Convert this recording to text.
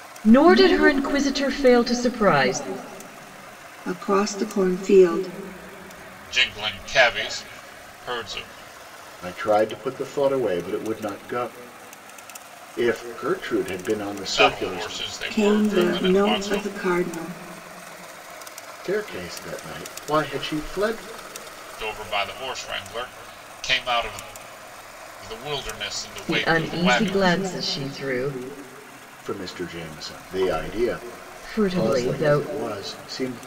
Nor did her inquisitor fail to surprise. Across the cornfield, jingling cabbies, herds of... I tried to put the thought away, but it would not go. If Gertrude had been on the circulars, came the note of the cardinal. Staircase that night. Why had she fled? Over by the horse wrangler, came out of the wilderness in the wake of the uneasy glances she threw. For Mr. Jameson, the idea, fruitively though it was, seemed